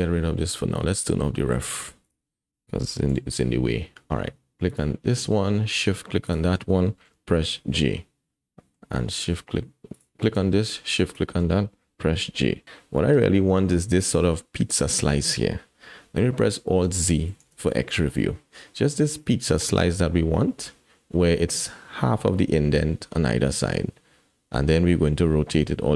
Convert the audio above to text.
get rid of this for now. Let's turn off the ref because it's in the way. All right, click on this one, shift click on that one, press G, and shift click on this, shift click on that, press G. What I really want is this sort of pizza slice here. Let me press Alt Z for X review. Just this pizza slice that we want, where it's half of the indent on either side, and then we're going to rotate it all